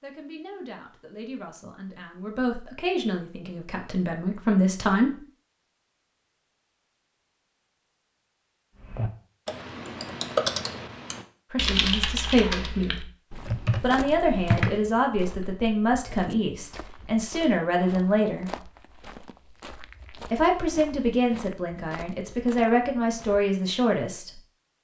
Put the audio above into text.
There can be no doubt that Lady Russell and Anne were both occasionally thinking of Captain Benwick from this time. Pressure east is favourable to me. But on the other hand, it is obvious that the thing must come east, and sooner rather than later. If I presume to begin, said Blenkiron, it's because I reckon my story is the shortest.